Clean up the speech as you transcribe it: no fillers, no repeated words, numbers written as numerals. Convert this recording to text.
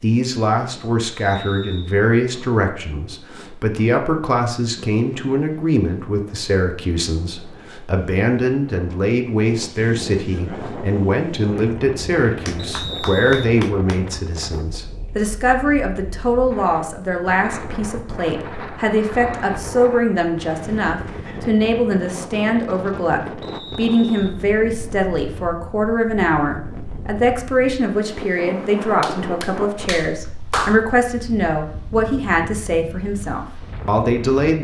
These last were scattered in various directions, but the upper classes came to an agreement with the Syracusans, abandoned and laid waste their city, and went and lived at Syracuse, where they were made citizens. The discovery of the total loss of their last piece of plate had the effect of sobering them just enough to enable them to stand over Gluck, beating him very steadily for a quarter of an hour, at the expiration of which period they dropped into a couple of chairs and requested to know what he had to say for himself. While they delayed